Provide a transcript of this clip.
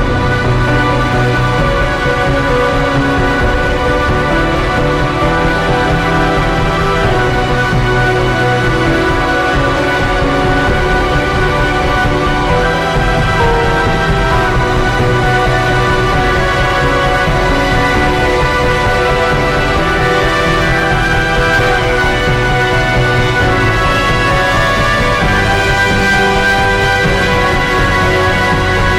(no speech)